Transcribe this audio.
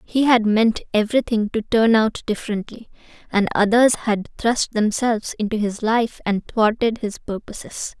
He had meant everything to turn out differently, and others had thrust themselves into his life and thwarted his purposes.